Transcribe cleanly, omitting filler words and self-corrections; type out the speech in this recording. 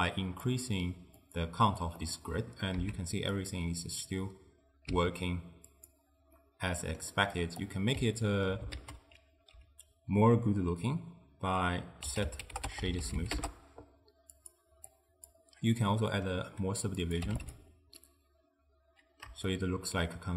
by increasing the count of this grid, and you can see everything is still working as expected. You can make it more good looking by set shade smooth. You can also add more subdivision, so it looks like a